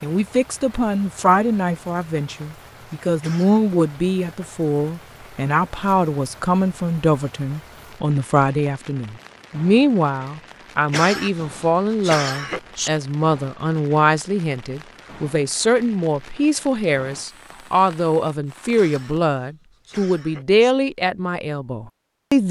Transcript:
And we fixed upon Friday night for our venture, because the moon would be at the full, and our powder was coming from Doverton on the Friday afternoon. Meanwhile, I might even fall in love, as mother unwisely hinted, with a certain more peaceful heiress, although of inferior blood, who would be daily at my elbow.